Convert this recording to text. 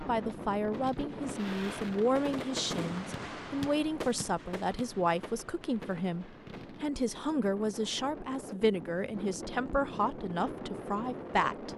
by the fire, rubbing his knees and warming his shins, and waiting for supper that his wife was cooking for him. And his hunger was as sharp as vinegar and his temper hot enough to fry fat.